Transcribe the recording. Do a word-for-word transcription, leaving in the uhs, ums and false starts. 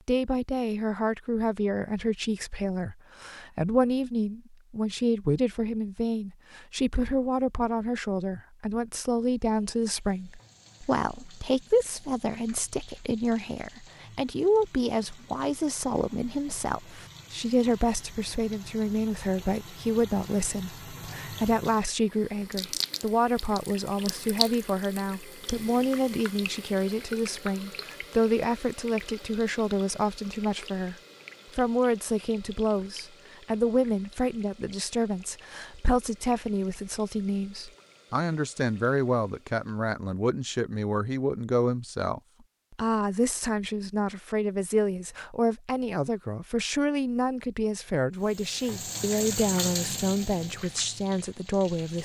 Day by day her heart grew heavier and her cheeks paler, and one evening, when she had waited for him in vain, she put her water pot on her shoulder and went slowly down to the spring. "Well, take this feather and stick it in your hair, and you will be as wise as Solomon himself." She did her best to persuade him to remain with her, but he would not listen, and at last she grew angry. The water pot was almost too heavy for her now, but morning and evening she carried it to the spring, though the effort to lift it to her shoulder was often too much for her. From words they came to blows, and the women, frightened at the disturbance, pelted Tephany with insulting names. "I understand very well that Captain Rattlin wouldn't ship me where he wouldn't go himself." Ah, this time she was not afraid of Aziliez or of any other girl, for surely none could be as fair and white as she. She lay down on a stone bench which stands at the doorway of the